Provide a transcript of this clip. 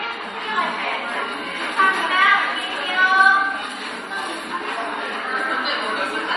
(no speech)